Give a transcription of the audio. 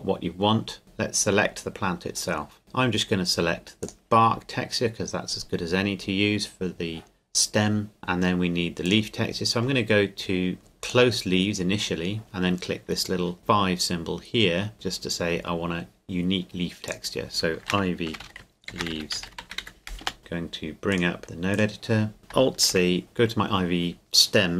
what you want. Let's select the plant itself. I'm just going to select the bark texture because that's as good as any to use for the stem, and then we need the leaf texture. So I'm going to go to close leaves initially and then click this little 5 symbol here just to say I want a unique leaf texture. So ivy leaves. Going to bring up the node editor, Alt-C, go to my ivy stem